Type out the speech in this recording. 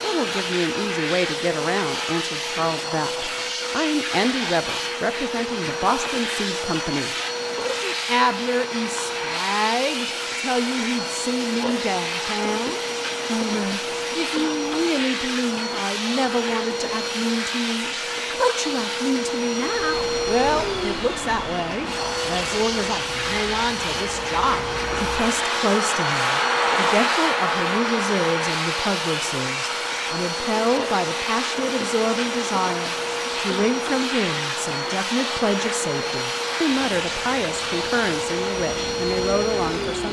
That'll give me an easy way to get around, answered Charles Vapp. I'm Andy Weber, representing the Boston Seed Company. Didn't Abner E. Spragg tell you he'd see me downtown? If you really believe I never wanted to act mean to you, won't you act mean to me now? Well, it looks that way, as long as I can hang on to this job. He pressed close to her, forgetful of her new reserves and repugnances, and impelled by the passionate, absorbing desire to wring from him some definite pledge of safety. He muttered a pious concurrence in the wit, and they rode along for some